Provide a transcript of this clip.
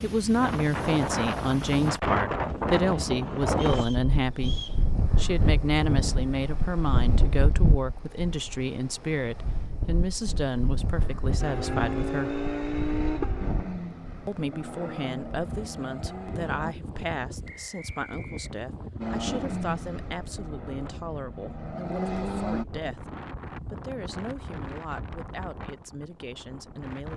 It was not mere fancy on Jane's part that Elsie was ill and unhappy. She had magnanimously made up her mind to go to work with industry and spirit, and Mrs. Dunn was perfectly satisfied with her. Told me beforehand of these months that I have passed since my uncle's death, I should have thought them absolutely intolerable and would have preferred death. But there is no human lot without its mitigations and ameliorations.